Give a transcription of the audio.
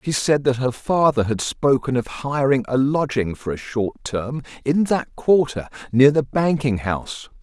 He said that her father had spoken of hiring a lodging for a short term in that quarter near the banking house.